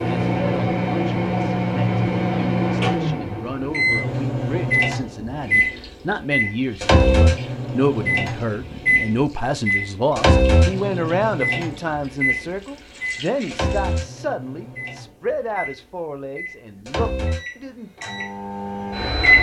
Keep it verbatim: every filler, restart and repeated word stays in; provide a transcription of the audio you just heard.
Run over a weak bridge at Cincinnati not many years ago. Nobody was hurt and no passengers lost. He went around a few times in a circle, then he stopped suddenly, spread out his forelegs, and looked. He didn't